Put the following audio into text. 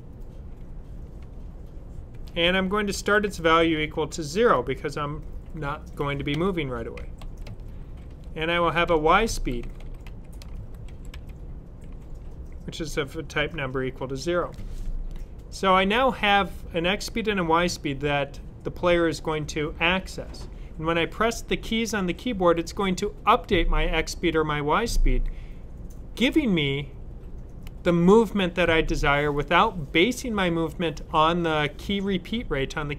And I'm going to start its value equal to 0 because I'm not going to be moving right away. And I will have a y speed, which is of a type number equal to 0. So I now have an x speed and a y speed that the player is going to access. And when I press the keys on the keyboard, it's going to update my x speed or my y speed, giving me the movement that I desire without basing my movement on the key repeat rate on the